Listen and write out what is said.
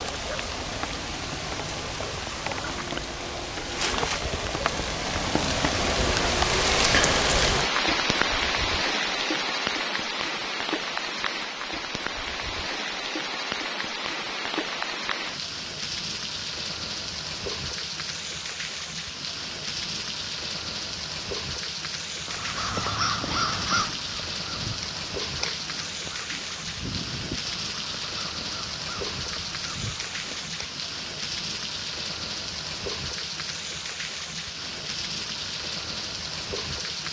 (no speech)